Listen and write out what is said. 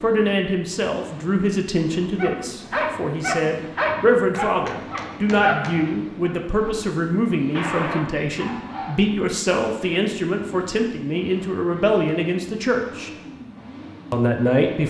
Ferdinand himself drew his attention to this, for he said, "Reverend Father, do not you, with the purpose of removing me from temptation, be yourself the instrument for tempting me into a rebellion against the church." On that night,